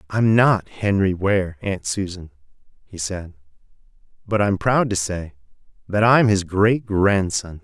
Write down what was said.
"I'm not Henry Ware, Aunt Susan," he said, "but I'm proud to say that I'm his great-grandson."